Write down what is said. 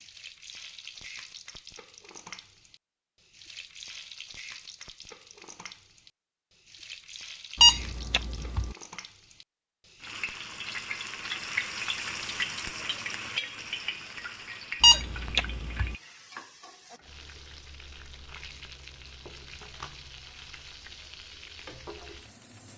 (no speech)